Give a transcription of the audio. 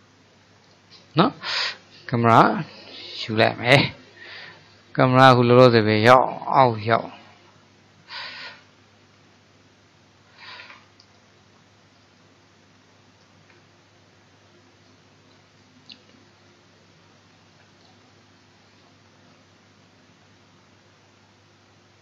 nó camera chịu lại mẹ camera của lô rồi về dạo